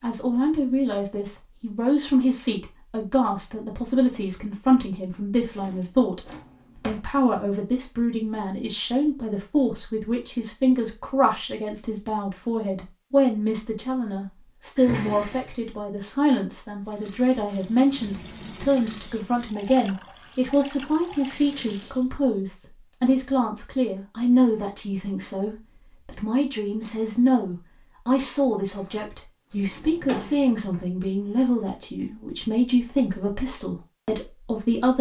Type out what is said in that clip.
As Orlando realised this, he rose from his seat, aghast at the possibilities confronting him from this line of thought. Their power over this brooding man is shown by the force with which his fingers crush against his bowed forehead. When Mr. Challoner, still more affected by the silence than by the dread I have mentioned, turned to confront him again, it was to find his features composed and his glance clear. "I know that you think so, but my dream says no. I saw this object." "You speak of seeing something being levelled at you which made you think of a pistol," said of the other